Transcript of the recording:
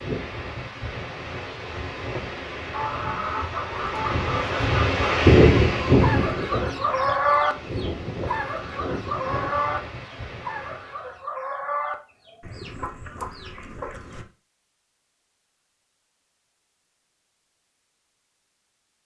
(no speech)